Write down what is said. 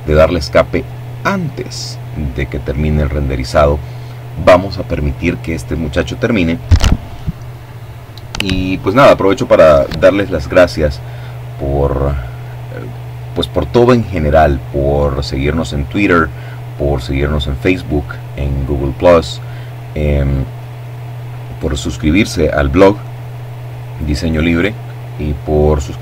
de darle escape antes de que termine el renderizado, vamos a permitir que este muchacho termine. Y pues nada, aprovecho para darles las gracias por todo en general, por seguirnos en Twitter, por seguirnos en Facebook, en Google+, por suscribirse al blog Diseño Libre y por suscribirse